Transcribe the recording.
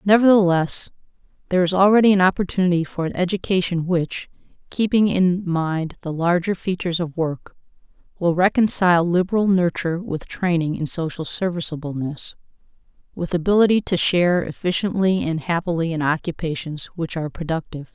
Nevertheless, there is already an opportunity for an education which, keeping in mind the larger features of work, will reconcile liberal nurture with training in social serviceableness, with ability to share efficiently and happily in occupations which are productive.